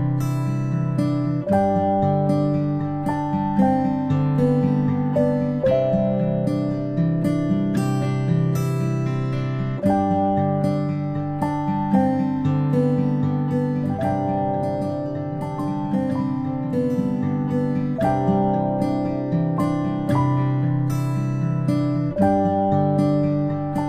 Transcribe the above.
(no speech)